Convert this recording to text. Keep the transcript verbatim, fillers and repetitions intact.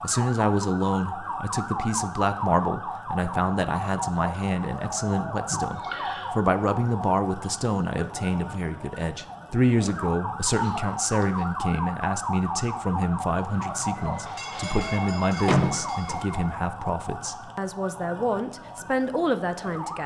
As soon as I was alone, I took the piece of black marble, and I found that I had to my hand an excellent whetstone, for by rubbing the bar with the stone I obtained a very good edge. Three years ago, a certain Count Seriman came and asked me to take from him five hundred sequins, to put them in my business, and to give him half profits. As was their wont, spend all of their time together.